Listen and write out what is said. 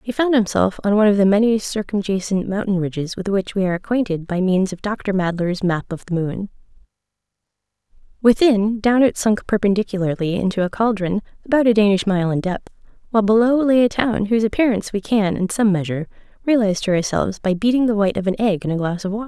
He found himself on one of the many circumjacent mountain ridges with which we are acquainted by means of Dr. Madler's map of the moon. Within, down it sunk perpendicularly into a cauldron about a Danish mile in depth, while below lay a town whose appearance we can, in some measure, realize to ourselves by beating the white of an egg in a glass of water.